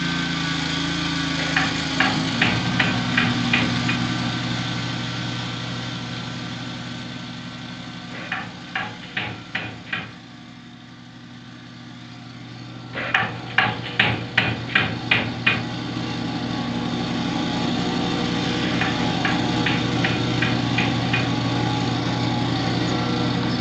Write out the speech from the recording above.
(no speech)